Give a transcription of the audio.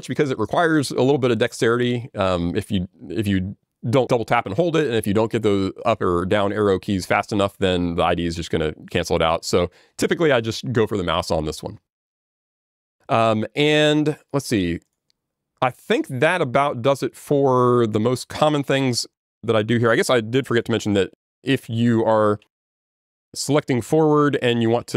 because it requires a little bit of dexterity. If you don't double tap and hold it, and if you don't get the up or down arrow keys fast enough, then the IDE is just going to cancel it out. So typically I just go for the mouse on this one. And let's see, I think that about does it for the most common things that I do here. I guess I did forget to mention that if you are selecting forward and you want to